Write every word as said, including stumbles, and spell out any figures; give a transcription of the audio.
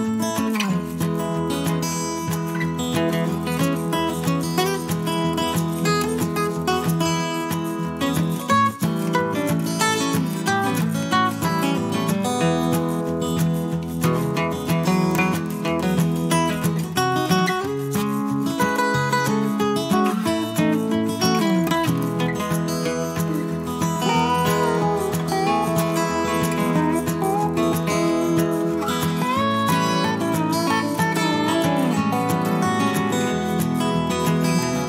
(no speech)